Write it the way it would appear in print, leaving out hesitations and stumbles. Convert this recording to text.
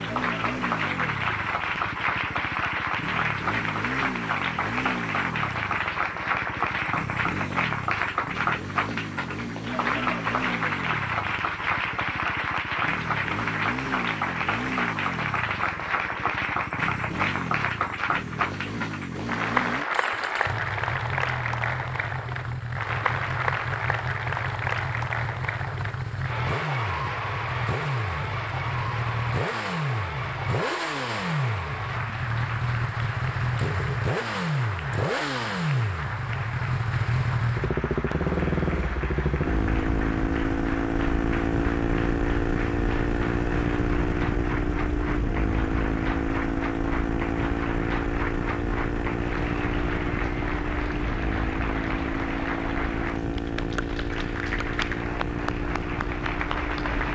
(no speech)